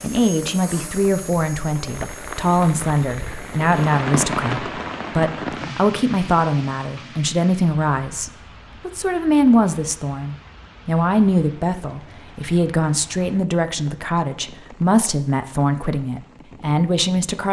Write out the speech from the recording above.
In age, he might be 3 or 4 and 20, tall and slender, an out-and-out aristocrat. But I will keep my thought on the matter, and should anything arise, what sort of a man was this Thorn? Now I knew that Bethel, if he had gone straight in the direction of the cottage, must have met Thorn quitting it, and wishing Mr.